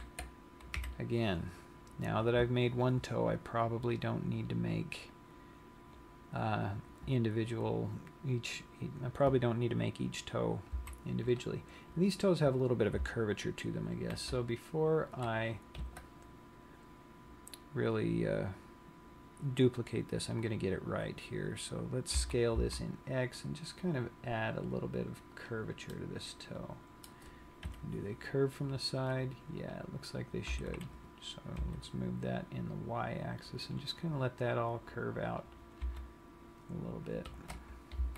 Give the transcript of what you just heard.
Again, now that I've made one toe, I probably don't need to make individual I probably don't need to make each toe individually. And these toes have a little bit of a curvature to them, I guess. So before I really duplicate this, I'm going to get it right here. So let's scale this in X and just kind of add a little bit of curvature to this toe. Do they curve from the side? Yeah, it looks like they should. So let's move that in the Y-axis and just kind of let that all curve out a little bit.